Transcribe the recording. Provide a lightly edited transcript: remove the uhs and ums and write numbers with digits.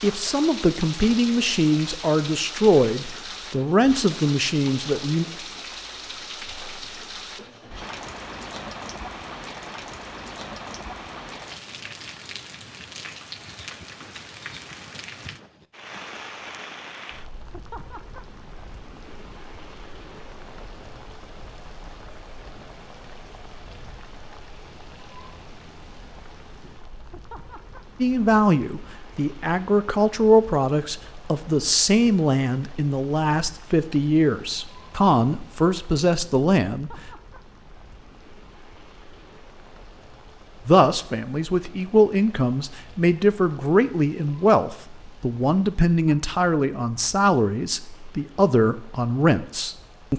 If some of the competing machines are destroyed, the rents of the machines that devalue the agricultural products of the same land in the last 50 years. Khan first possessed the land. Thus, families with equal incomes may differ greatly in wealth, the one depending entirely on salaries, the other on rents.